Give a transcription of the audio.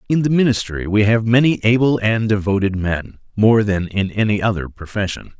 In the ministry, we have many able and devoted men, more than in any other profession.